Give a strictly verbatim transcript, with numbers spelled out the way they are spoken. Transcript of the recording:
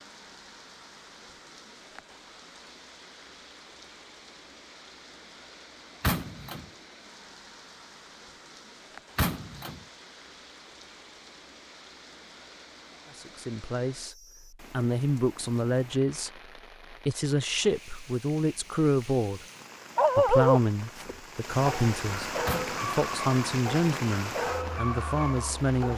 In place, and the hymn books on the ledges. It is a ship with all its crew aboard, the ploughmen, the carpenters, the fox-hunting gentlemen, and the farmers smelling of